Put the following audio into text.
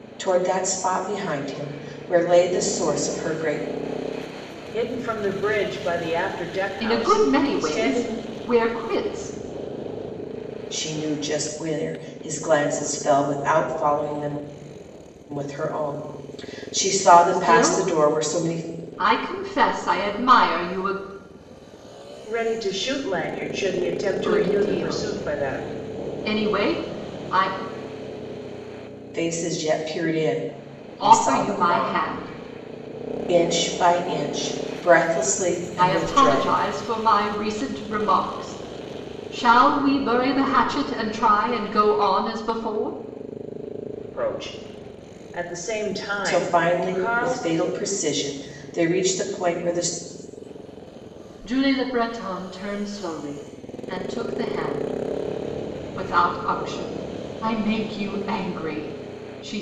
toward that spot behind him where lay the source of her great. Hidden from the bridge by the after-deck house. In a good many ways, we're quits. She knew just where his glances fell without following them with her own. She saw them pass the door where so many... I confess I admire you. Ready to shoot Lanyard should he attempt to renew the pursuit by that. Anyway, faces yet peered in. Offer you my hand. Inch by inch, breathlessly. I apologize for my recent remarks. Shall we bury the hatchet and try and go on as before? Approach. At the same time, till finally, with fatal precision, they reached the point where the... Julie Le Breton turned slowly and took the hand. Without unction. I make you angry.